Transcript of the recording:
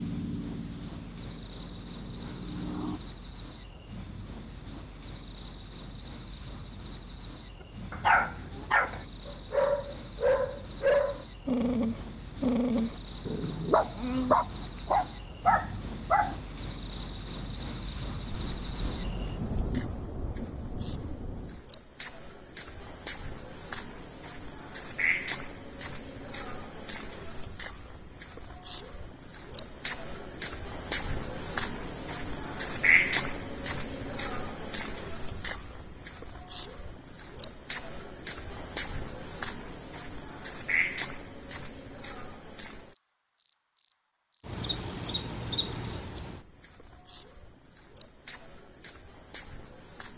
(no speech)